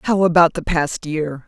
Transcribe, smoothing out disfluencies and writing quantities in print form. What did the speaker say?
How about the past year?